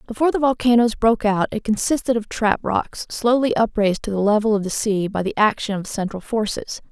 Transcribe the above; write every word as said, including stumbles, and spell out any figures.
Before the volcanoes broke out, it consisted of trap rocks, slowly upraised to the level of the sea by the action of central forces.